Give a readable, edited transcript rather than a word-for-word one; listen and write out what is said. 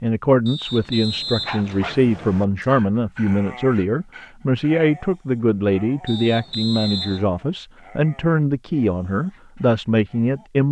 In accordance with the instructions received from Moncharmin a few minutes earlier, Mercier took the good lady to the acting manager's office and turned the key on her, thus making it impossible